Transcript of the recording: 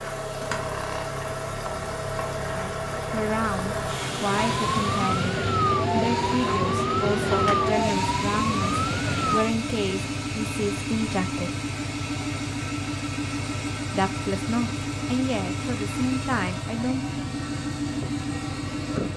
around why to companion. Their figures also the Brahmins were encased in sealskin jacket. Ductless, no? And yet, at the same time, I don't